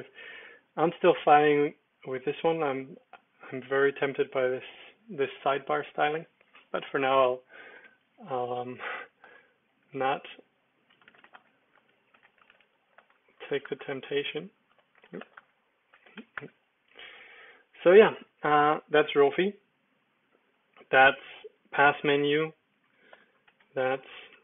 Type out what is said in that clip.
I'm still fine with this one. I'm very tempted by this sidebar styling, but for now I'll not take the temptation. So yeah, that's Rofi. That's pass menu. That's